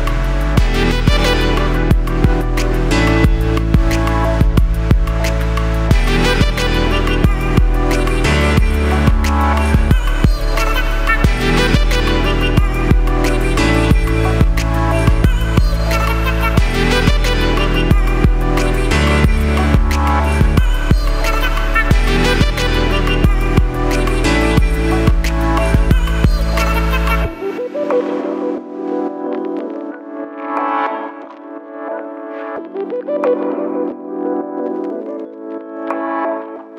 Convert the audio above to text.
(no speech)